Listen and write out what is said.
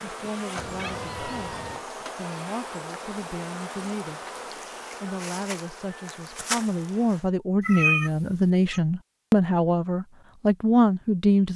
the form of a Radical tent, so remarkable for the bearing of the native, and the latter was such as was commonly worn by the ordinary men of the nation. But, however, like one who deemed